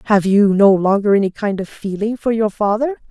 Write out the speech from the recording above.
Have you no longer any kind of feeling for your father?